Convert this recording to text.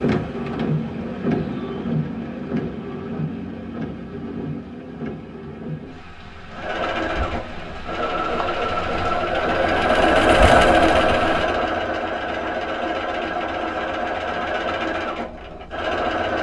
(no speech)